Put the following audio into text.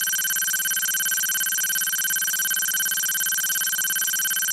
(no speech)